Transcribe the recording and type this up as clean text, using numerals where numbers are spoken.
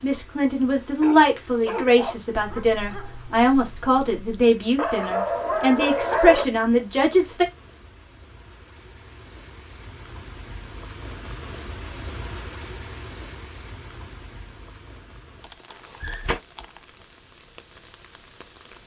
Miss Clinton was delightfully gracious about the dinner. I almost called it the debut dinner. And the expression on the judge's face...